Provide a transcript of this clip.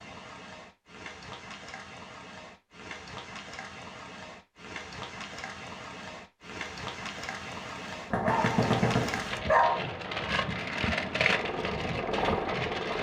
(no speech)